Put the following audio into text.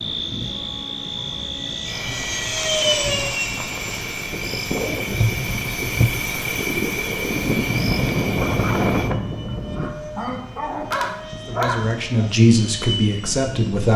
Resurrection of Jesus could be accepted without